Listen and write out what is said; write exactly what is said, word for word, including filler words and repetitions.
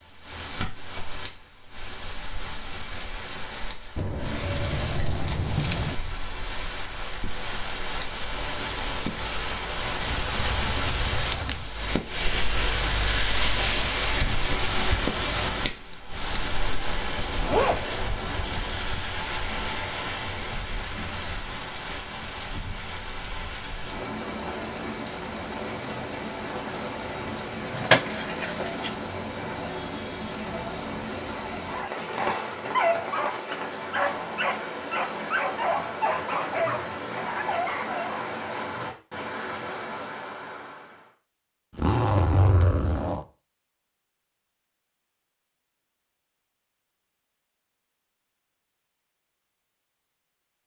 (no speech)